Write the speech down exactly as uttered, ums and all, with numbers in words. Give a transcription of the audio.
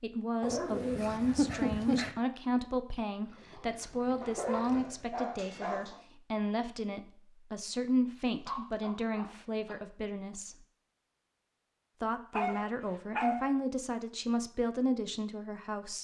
It was of one strange, unaccountable pang that spoiled this long-expected day for her, and left in it a certain faint but enduring flavor of bitterness. Thought the matter over, and finally decided she must build an addition to her house.